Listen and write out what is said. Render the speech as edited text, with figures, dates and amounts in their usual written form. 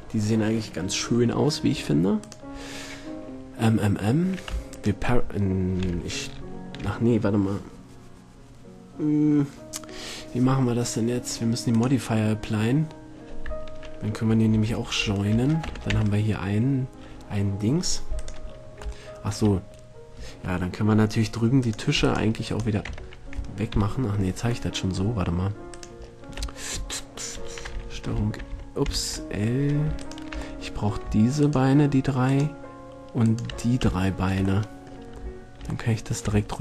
Die sehen eigentlich ganz schön aus, wie ich finde. Warte mal. Wie machen wir das denn jetzt? Wir müssen die Modifier applyen. Dann können wir den nämlich auch joinen. Dann haben wir hier ein Dings. Ach so. Ja, dann können wir natürlich drüben die Tische eigentlich auch wieder wegmachen. Ach nee, jetzt habe ich das schon so. Warte mal. Steuerung. Ups, L. Ich brauche diese Beine, die 3. Und die 3 Beine. Dann kann ich das direkt